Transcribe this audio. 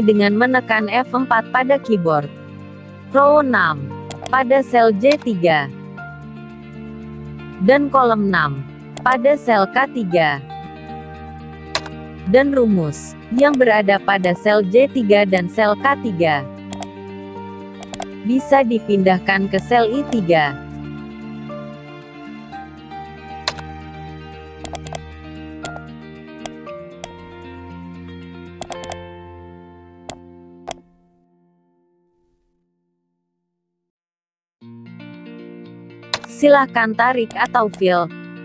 dengan menekan F4 pada keyboard. Row 6 pada sel J3 dan kolom 6 pada sel K3 dan rumus yang berada pada sel J3 dan sel K3 bisa dipindahkan ke sel I3. Silahkan tarik atau fill.